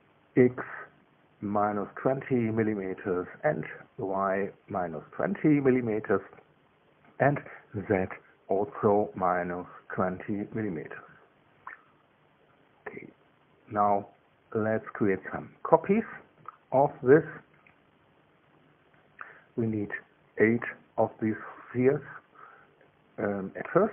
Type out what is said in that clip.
x minus 20 millimeters and y minus 20 millimeters and z also minus 20 millimeters. Okay, now let's create some copies of this. We need 8 of these spheres at first.